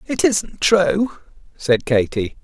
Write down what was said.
"It isn't true," said Katy.